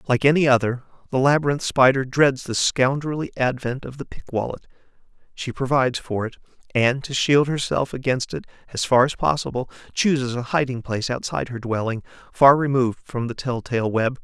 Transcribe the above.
Like any other, the labyrinth spider dreads the scoundrelly advent of the pick-wallet. She provides for it, and, to shield herself against it as far as possible, chooses a hiding place outside her dwelling, far removed from the telltale web,